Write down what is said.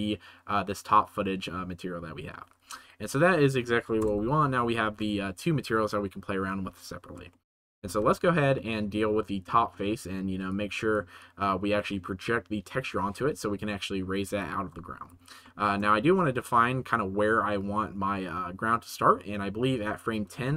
this top footage material that we have. And so that is exactly what we want. Now we have the 2 materials that we can play around with separately. And so let's go ahead and deal with the top face and, you know, make sure we actually project the texture onto it so we can actually raise that out of the ground. Now I do want to define kind of where I want my ground to start, and I believe at frame 10